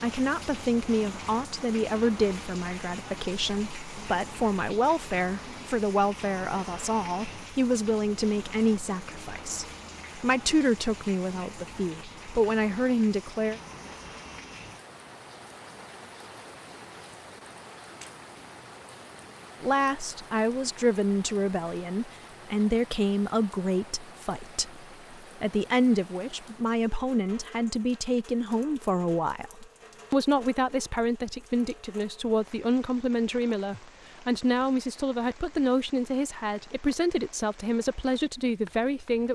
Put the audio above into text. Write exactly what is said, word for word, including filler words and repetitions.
I cannot bethink me of aught that he ever did for my gratification, but for my welfare, for the welfare of us all, he was willing to make any sacrifice. My tutor took me without the fee, but when I heard him declare Last, I was driven to rebellion, and there came a great fight, at the end of which my opponent had to be taken home for a while. Was not without this parenthetic vindictiveness towards the uncomplimentary miller, and now Missus Tulliver had put the notion into his head, it presented itself to him as a pleasure to do the very thing that